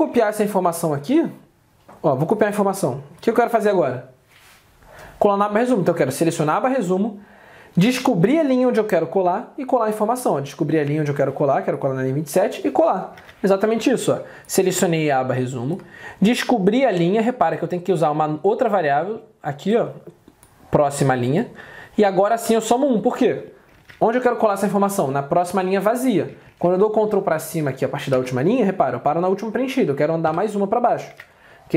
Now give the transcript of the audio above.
Vou copiar essa informação aqui. Ó, vou copiar a informação. O que eu quero fazer agora? Colar na aba resumo. Então eu quero selecionar a aba resumo, descobrir a linha onde eu quero colar e colar a informação. Ó, descobrir a linha onde eu quero colar na linha 27 e colar. Exatamente isso. Ó. Selecionei a aba resumo, descobri a linha, repara que eu tenho que usar uma outra variável, aqui, ó, próxima linha, e agora sim eu somo 1. Por quê? Onde eu quero colar essa informação? Na próxima linha vazia. Quando eu dou Ctrl para cima aqui a partir da última linha, repara, eu paro na última preenchida, eu quero andar mais uma para baixo.